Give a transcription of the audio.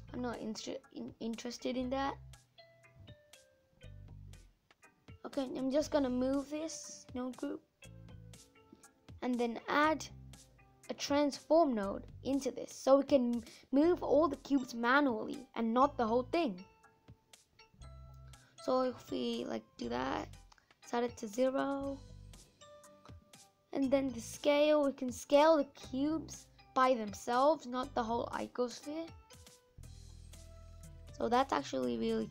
I'm not interested in that. Okay, I'm just gonna move this node group and then add a transform node into this so we can move all the cubes manually and not the whole thing. So if we like do that, set it to 0, and then the scale, we can scale the cubes by themselves, not the whole icosphere. So that's actually really